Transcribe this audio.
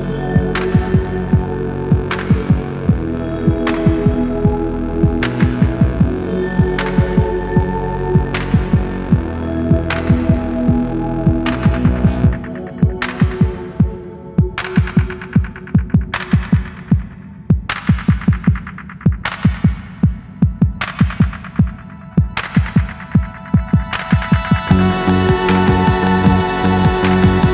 (no speech)